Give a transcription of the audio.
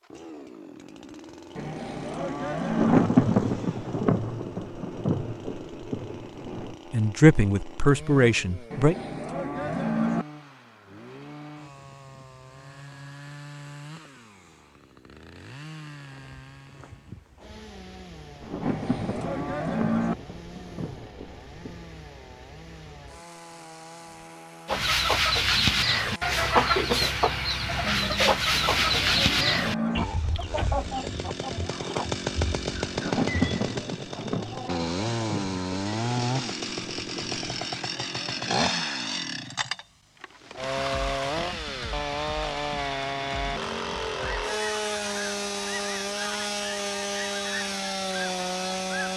And dripping with perspiration. Break.